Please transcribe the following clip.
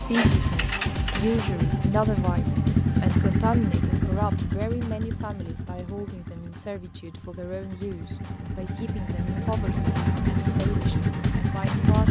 seriously. Usury, in other vices, and contaminate and corrupt very many families by holding them in servitude for their own use, by keeping them in poverty and slavishness, and by imparting